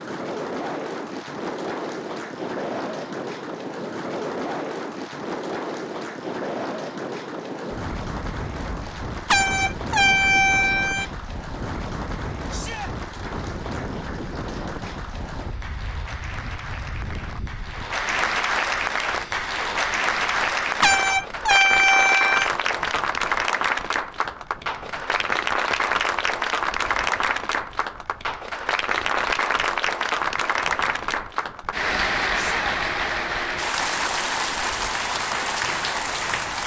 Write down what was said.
(no speech)